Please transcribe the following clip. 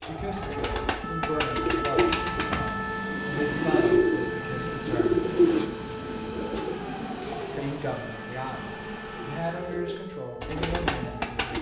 Lucas, and Vernon approached. Amid silence was the kiss returned. Fame governed the islands. It had under its control any and everything